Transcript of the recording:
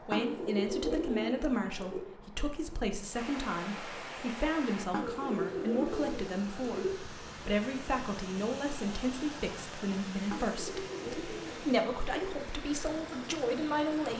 When, in answer to the command of the Marshal, he took his place a second time, he found himself calmer and more collected than before, but every faculty no less intensely fixed than it had been at first. Never could I hope to be so overjoyed in mine own lady